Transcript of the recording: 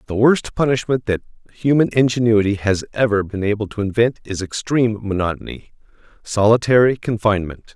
The worst punishment that human ingenuity has ever been able to invent is extreme monotony, solitary confinement.